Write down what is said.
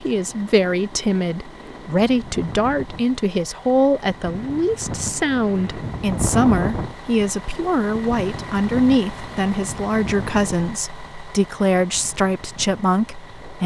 He is very timid, ready to dart into his hole at the least sound. In summer, he is a purer white underneath than his larger cousins, declared Striped Chipmunk,